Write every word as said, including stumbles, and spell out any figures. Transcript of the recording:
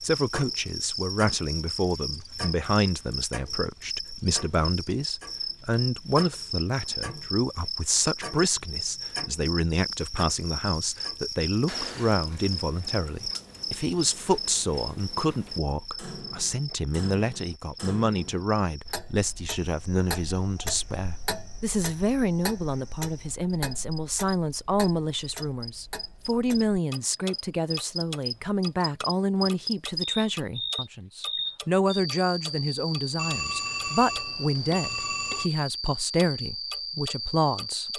Several coaches were rattling before them and behind them as they approached, Mister Bounderby's, and one of the latter drew up with such briskness as they were in the act of passing the house that they looked round involuntarily. If he was footsore and couldn't walk, I sent him in the letter he got the money to ride, lest he should have none of his own to spare. This is very noble on the part of His Eminence and will silence all malicious rumors. Forty millions scraped together slowly, coming back all in one heap to the treasury. Conscience. No other judge than his own desires. But when dead, he has posterity, which applauds.